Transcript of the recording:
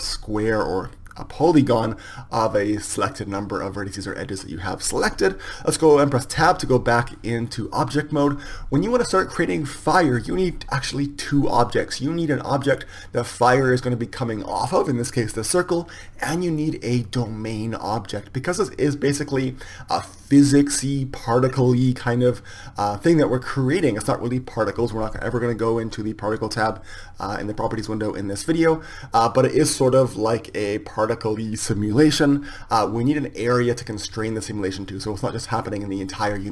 square or a polygon of a selected number of vertices or edges that you have selected. Let's go and press Tab to go back into object mode. When you want to start creating fire, you need actually two objects. You need an object that fire is going to be coming off of, in this case the circle, and you need a domain object, because this is basically a physicsy, particle-y kind of thing that we're creating. It's not really particles. We're not ever going to go into the particle tab in the properties window in this video, but it is sort of like a particle-y simulation. We need an area to constrain the simulation to, so it's not just happening in the entire